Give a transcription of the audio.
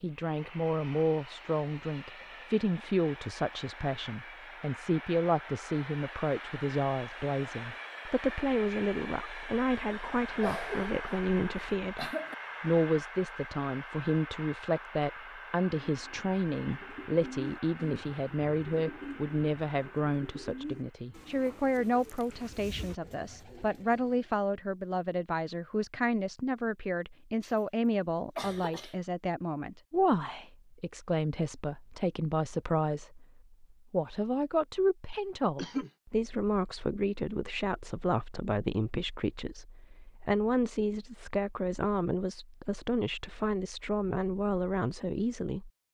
He drank more and more strong drink, fitting fuel to such his passion, and Sepia liked to see him approach with his eyes blazing. But the play was a little rough, and I'd had quite enough of it when you interfered. Nor was this the time for him to reflect that, under his training, Letty, even if he had married her, would never have grown to such dignity. She required no protestations of this, but readily followed her beloved adviser, whose kindness never appeared in so amiable a light as at that moment. "Why," exclaimed Hesper, taken by surprise, "what have I got to repent of?" These remarks were greeted with shouts of laughter by the impish creatures, and one seized the Scarecrow's arm and was astonished to find the straw man whirl around so easily.